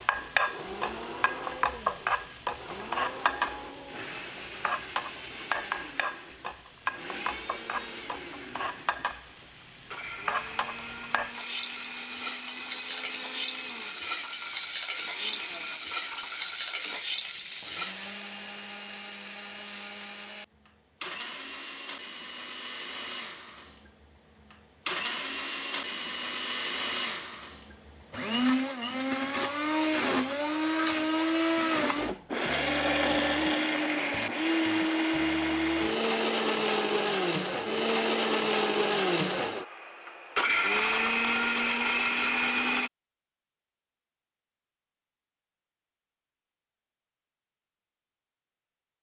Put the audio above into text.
(no speech)